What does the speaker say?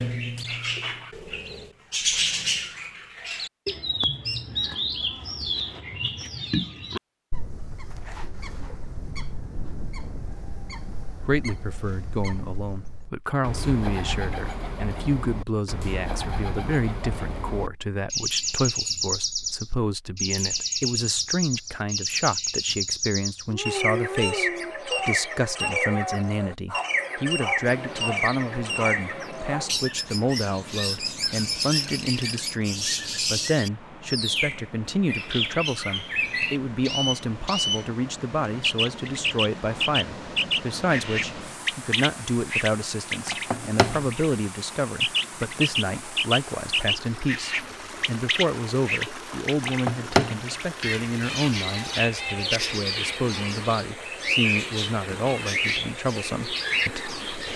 Greatly preferred going alone, but Carl soon reassured her, and a few good blows of the axe revealed a very different core to that which Teufelsbürst supposed to be in it. It was a strange kind of shock that she experienced when she saw the face, disgusting from its inanity. He would have dragged it to the bottom of his garden, past which the Moldau flowed, and plunged it into the stream. But then, should the spectre continue to prove troublesome, it would be almost impossible to reach the body so as to destroy it by fire, besides which, he could not do it without assistance, and the probability of discovery. But this night likewise passed in peace, and before it was over, the old woman had taken to speculating in her own mind as to the best way of disposing of the body, seeing it was not at all likely to be troublesome.